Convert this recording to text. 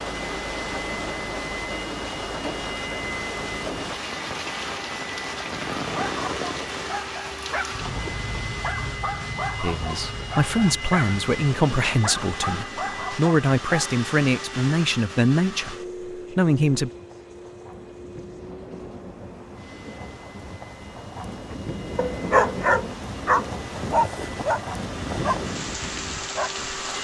My friend's plans were incomprehensible to me, nor had I pressed him for any explanation of their nature, knowing him to...